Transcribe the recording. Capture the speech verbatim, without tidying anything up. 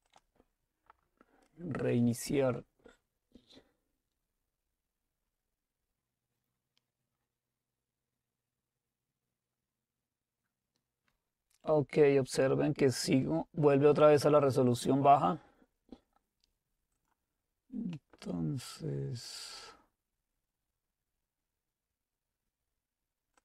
Reiniciar. Ok, observen que sigo, vuelve otra vez a la resolución baja. Entonces...